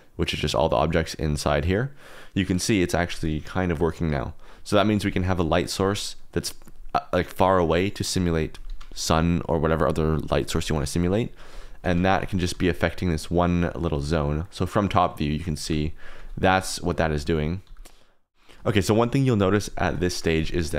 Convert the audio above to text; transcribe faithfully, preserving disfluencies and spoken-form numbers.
which is just all the objects inside here, you can see it's actually kind of working now. So that means we can have a light source that's uh, like far away to simulate sun or whatever other light source you want to simulate. And that can just be affecting this one little zone. So from top view, you can see that's what that is doing. Okay, so one thing you'll notice at this stage is